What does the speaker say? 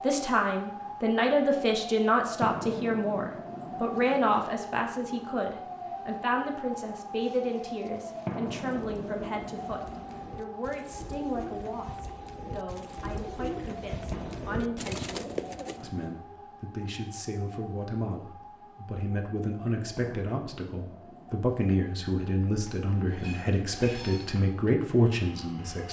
This time the Knight of the Fish did not stop to hear more, but ran off as fast as he could, and found the princess bathed in tears and trembling from head to foot. Your words sting like a wasp, though I am quite convinced, unintentionally. Men that they should sail for Guatemala, but he met with an unexpected obstacle. The buccaneers who had enlisted under him had expected to make great fortunes in this expedition.